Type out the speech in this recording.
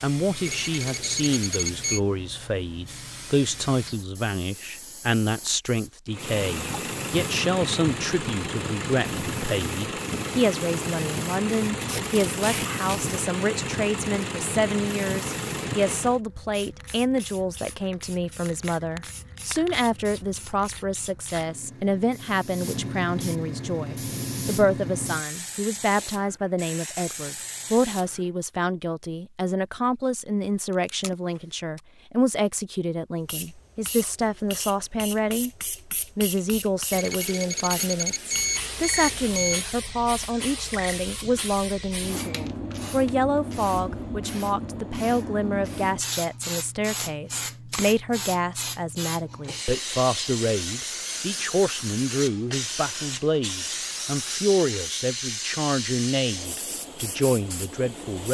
And what if she had seen those glories fade, those titles vanish, and that strength decay? Yet shall some tribute of regret be paid? He has raised money in London, he has let the house to some rich tradesman for 7 years, he has sold the plate and the jewels that came to me from his mother. Soon after this prosperous success, an event happened which crowned Henry's joy. The birth of a son, who was baptized by the name of Edward. Lord Hussey was found guilty as an accomplice in the insurrection of Lincolnshire and was executed at Lincoln. Is this stuff in the saucepan ready? Mrs. Eagles said it would be in 5 minutes. This afternoon, her pause on each landing was longer than usual, for a yellow fog, which mocked the pale glimmer of gas jets in the staircase, made her gasp asthmatically. At fast arrayed, each horseman drew his battle blade, and furious every charger neighed to join the dreadful